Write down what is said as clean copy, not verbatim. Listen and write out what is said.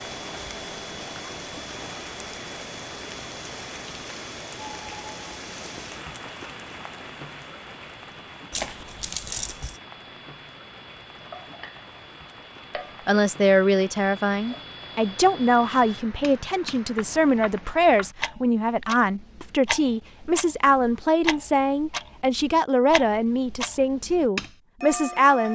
Unless they're really terrifying? I don't know how you can pay attention to the sermon or the prayers when you have it on. After tea, Mrs. Allen played and sang, and she got Loretta and me to sing too. Mrs. Allen